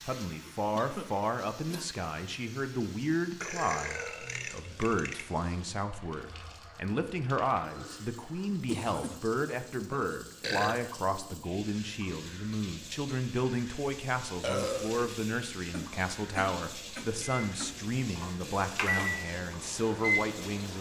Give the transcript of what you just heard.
Suddenly, far, far up in the sky, she heard the weird cry of birds flying southward. And lifting her eyes, the queen beheld bird after bird fly across the golden shield of the moon. Children building toy castles on the floor of the nursery in the castle tower. The sun streaming on the black-brown hair and silver-white wings